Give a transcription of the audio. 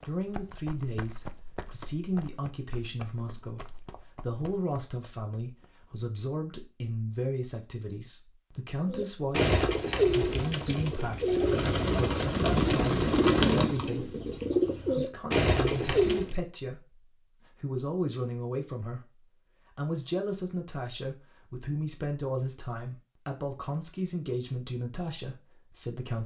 During the 3 days preceding the occupation of Moscow, the whole Rostov family was absorbed in various activities. The Countess watched the things being packed, was dissatisfied with everything, was constantly in pursuit of Petya, who was always running away from her, and was jealous of Natasha, with whom he spent all his time. At Bolkonsky's engagement to Natasha, said the Countess,